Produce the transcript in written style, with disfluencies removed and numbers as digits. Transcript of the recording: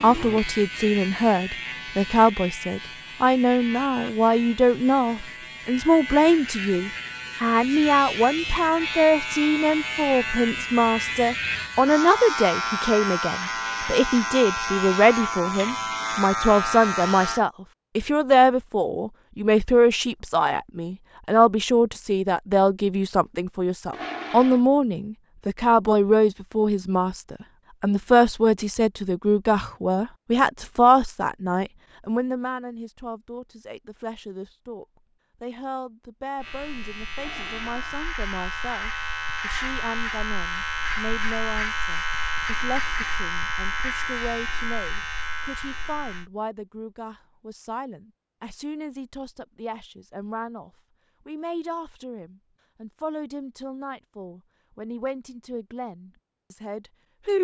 After what he had seen and heard, the cowboy said, "I know now why you don't laugh, and small blame to you. Hand me out £1 13 and 4pence, master." On another day he came again, but if he did, we were ready for him, my 12 sons and myself. "If you're there before, you may throw a sheep's eye at me, and I'll be sure to see that they'll give you something for yourself." On the morning the cowboy rose before his master, and the first words he said to the Gruagach were, "We had to fast that night, and when the man and his 12 daughters ate the flesh of the stork, they hurled the bare bones in the faces of my sons and myself." The Shee an Gannon made no answer, but left the king and pushed away to know could he find why the Gruagach was silent. As soon as he tossed up the ashes and ran off, we made after him, and followed him till nightfall, when he went into a glen. His head, "Who